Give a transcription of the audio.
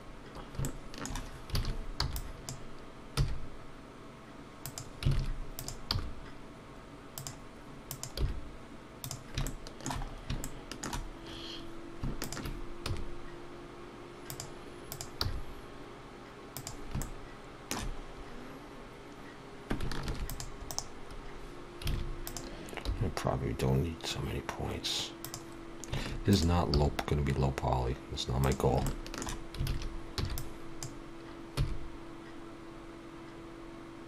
Probably don't need so many points. This is not going to be low poly. That's not my goal.